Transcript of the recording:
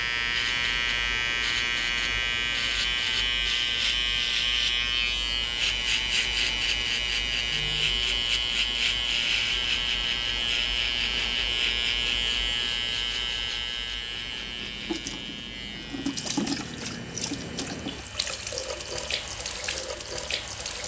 (no speech)